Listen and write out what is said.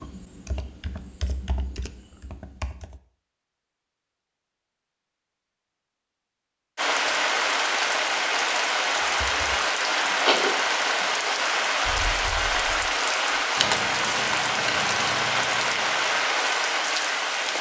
(no speech)